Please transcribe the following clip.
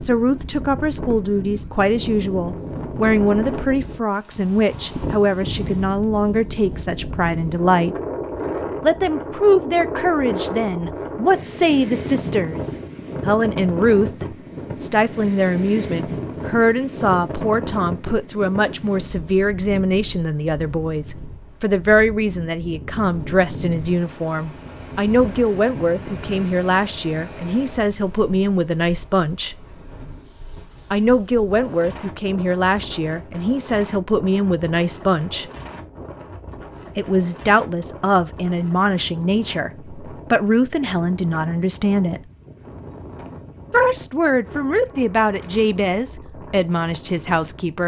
So Ruth took up her school duties quite as usual, wearing one of the pretty frocks in which, however, she could no longer take such pride and delight. "Let them prove their courage, then. What say the sisters?" Helen and Ruth, stifling their amusement, heard and saw poor Tom put through a much more severe examination than the other boys, for the very reason that he had come dressed in his uniform. "I know Gil Wentworth, who came here last year, and he says he'll put me in with a nice bunch." It was doubtless of an admonishing nature, but Ruth and Helen did not understand it. "First word from Ruthie about it, Jabez," admonished his housekeeper.